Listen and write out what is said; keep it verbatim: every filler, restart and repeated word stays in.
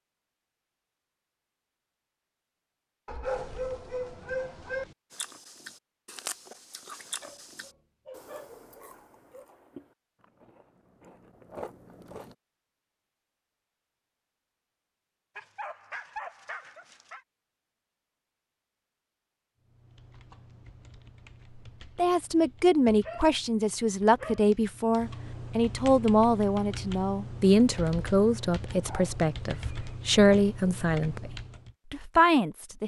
They asked him a good many questions as to his luck the day before, and he told them all they wanted to know. The interim closed up its perspective, surely and silently. Defiance to the